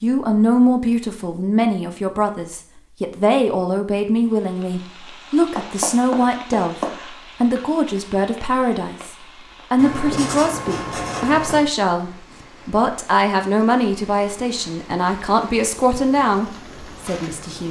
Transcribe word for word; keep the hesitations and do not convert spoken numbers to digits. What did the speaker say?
You are no more beautiful than many of your brothers, yet they all obeyed me willingly. Look at the snow-white dove, and the gorgeous bird of paradise, and the pretty grosbeak." "Perhaps I shall, but I have no money to buy a station, and I can't be a squatter now," said Mister Hugh.